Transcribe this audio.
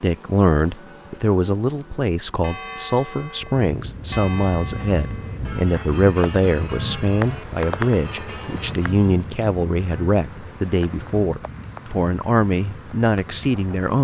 Dick learned there was a little place called Sulphur Springs some miles ahead, and that the river there was spanned by a bridge which the Union cavalry had wrecked the day before for an army not exceeding their own.